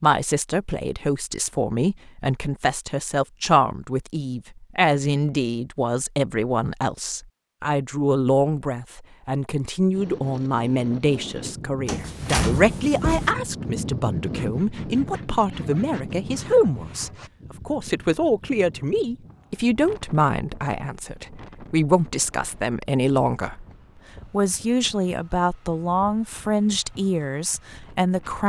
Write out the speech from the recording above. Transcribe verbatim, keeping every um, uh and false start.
My sister played hostess for me, and confessed herself charmed with Eve, as indeed was everyone else. I drew a long breath and continued on my mendacious career. Directly I asked Mister Bundercombe in what part of America his home was. Of course it was all clear to me. "If you don't mind," I answered, "we won't discuss them any longer." Was usually about the long fringed ears and the crown